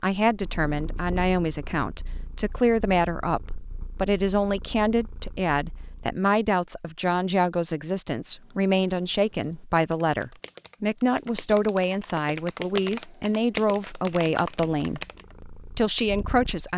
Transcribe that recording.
I had determined, on Naomi's account, to clear the matter up, but it is only candid to add that my doubts of John Jago's existence remained unshaken by the letter. McNutt was stowed away inside with Louise, and they drove away up the lane, till she encroaches